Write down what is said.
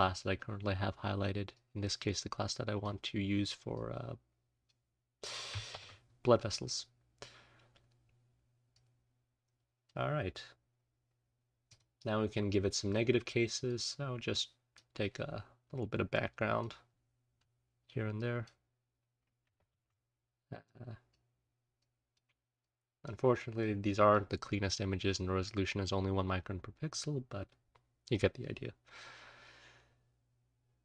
class that I currently have highlighted. In this case, the class that I want to use for blood vessels. All right. Now we can give it some negative cases. I'll just take a little bit of background here and there. Unfortunately, these aren't the cleanest images, and the resolution is only 1 micron per pixel, but you get the idea.